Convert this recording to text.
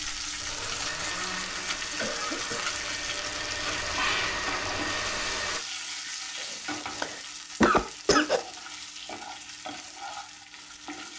(no speech)